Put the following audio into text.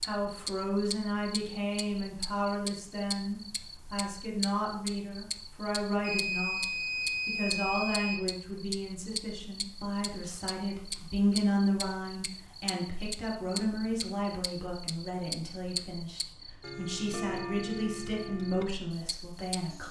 How frozen I became and powerless then. Ask it not, reader, for I write it not, because all language would be insufficient. I recited Bingen on the Rhine and picked up Rhoda Murray's library book and read it until he'd finished, when she sat rigidly stiff and motionless while they and a